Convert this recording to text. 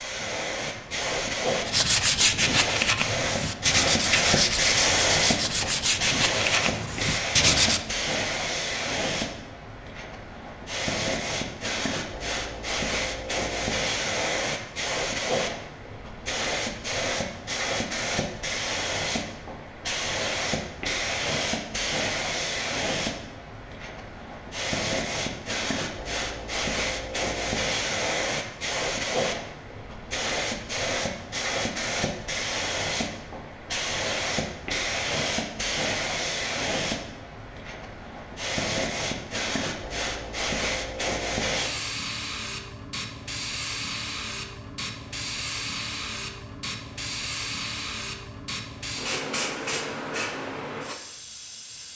(no speech)